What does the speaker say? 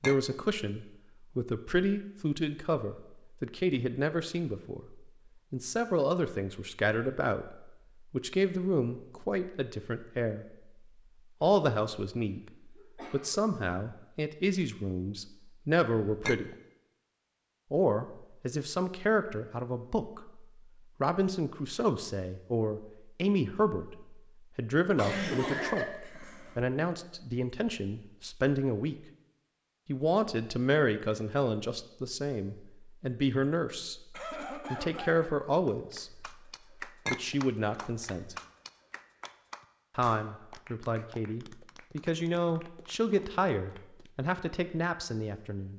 There was a cushion with a pretty fluted cover that Katy had never seen before, and several other things were scattered about, which gave the room quite a different air. All the house was neat, but somehow Aunt Izzie's rooms never were pretty, or as if some character out of a book, Robinson Crusoe, say, or Amy Herbert, had driven up with a trunk and announced the intention of spending a week. He wanted to marry Cousin Helen just the same, and be her nurse, and take care of her always, but she would not consent. "Time," replied Katy, "because you know she'll get tired and have to take naps in the afternoon."